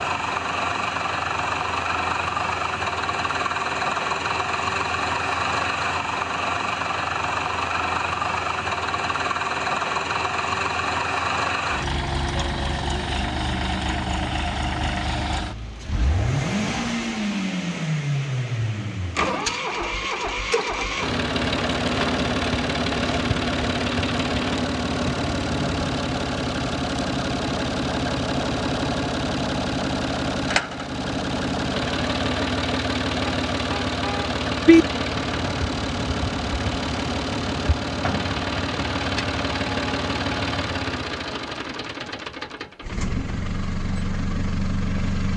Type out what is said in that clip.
(no speech)